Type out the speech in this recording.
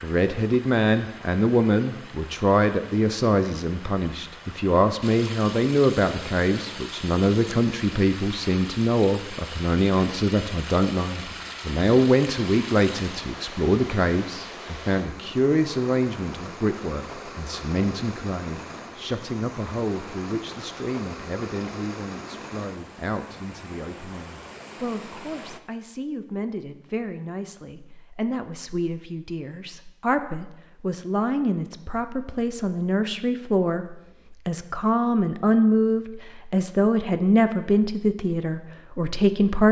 The red-headed man and the woman were tried at the assizes and punished. If you ask me how they knew about the caves, which none of the country people seemed to know of, I can only answer that I don't know. When they all went a week later to explore the caves, they found a curious arrangement of brickwork and cement and clay, shutting up a hole through which the stream had evidently once flowed out into the open air. Well, of course, I see you've mended it very nicely, and that was sweet of you, dears. Carpet was lying in its proper place on the nursery floor, as calm and unmoved as though it had never been to the theatre or taken part